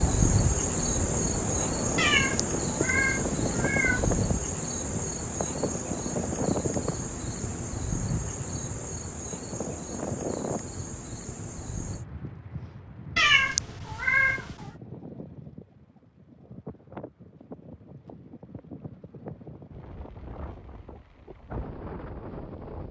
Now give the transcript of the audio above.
(no speech)